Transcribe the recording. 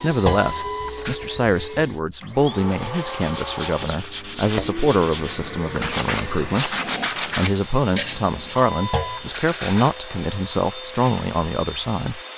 Nevertheless, Mr. Cyrus Edwards boldly made his canvass for governor as a supporter of the system of internal improvements, and his opponent, Thomas Carlin, was careful not to commit himself strongly on the other side.